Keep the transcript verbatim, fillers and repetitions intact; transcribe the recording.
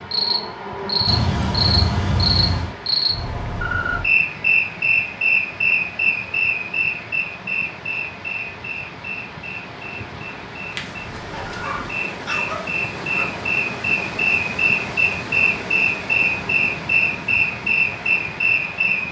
(no speech)